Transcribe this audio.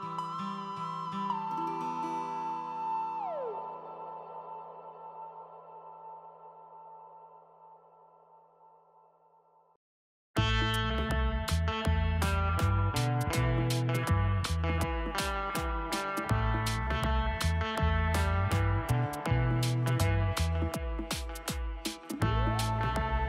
(no speech)